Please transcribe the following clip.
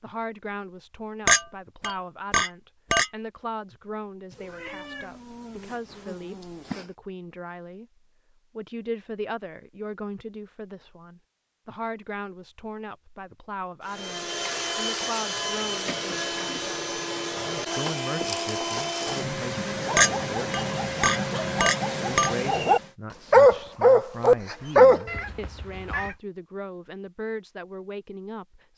The hard ground was torn up by the plough of adamant, and the clods groaned as they were cast up. "Because, Philippe," said the Queen dryly, "what you did for the other you are going to do for this one." The hard ground was torn up by the plough of adamant, and the clouds groaned as they were cast up. "Go in mercy, Gypsy," said the Horse. "Be brave, not such small fry as he is." This ran all through the grove, and the birds that were wakening up